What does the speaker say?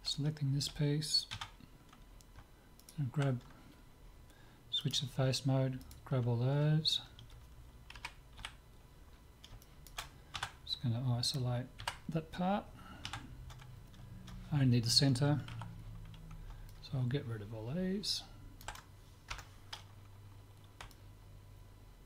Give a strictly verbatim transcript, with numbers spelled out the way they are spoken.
selecting this piece, and grab, switch to face mode, grab all those. Just going to isolate that part. I only need the center, so I'll get rid of all these.